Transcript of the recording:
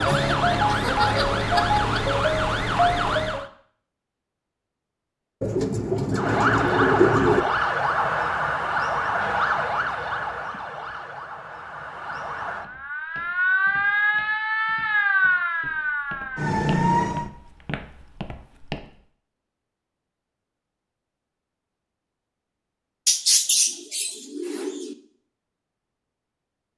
(no speech)